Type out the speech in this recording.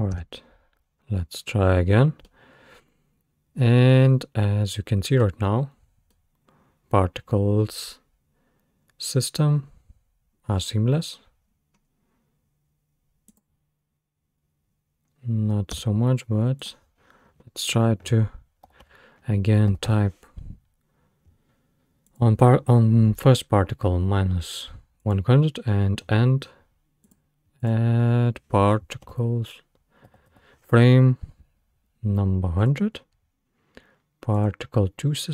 All right, let's try again. And as you can see right now, particles system are seamless. Not so much, but let's try to again type on first particle -100 and end add particles frame number 100 particle 2 system.